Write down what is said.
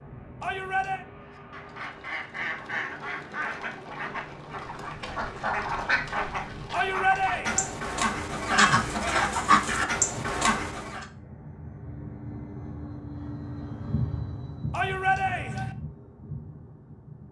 Are you ready? Are you ready? Are you ready?